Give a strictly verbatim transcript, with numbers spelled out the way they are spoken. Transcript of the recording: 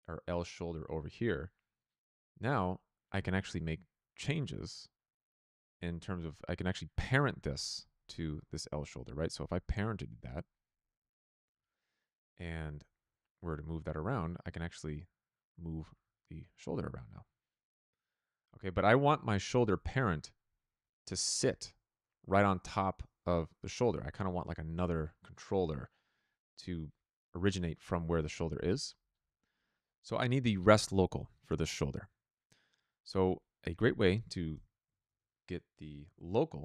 or L shoulder over here. Now I can actually make changes in terms of, I can actually parent this to this L shoulder, right? So if I parented that and were to move that around, I can actually move the shoulder around now. Okay, but I want my shoulder parent to sit right on top of the shoulder. I kind of want like another controller to originate from where the shoulder is. So I need the rest local for this shoulder. So a great way to get the local